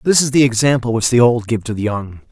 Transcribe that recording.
This is the example which the old give to the young.